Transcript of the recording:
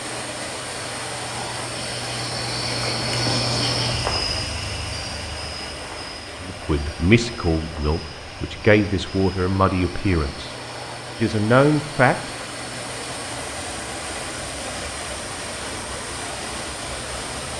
Liquid miscalled milk, which gave this water a muddy appearance. It is a known fact